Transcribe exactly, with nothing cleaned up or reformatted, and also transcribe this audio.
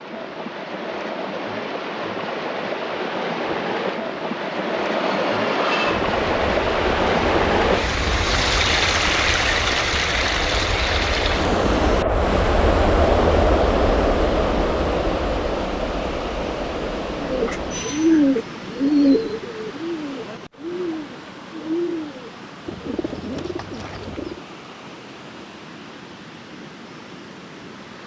(no speech)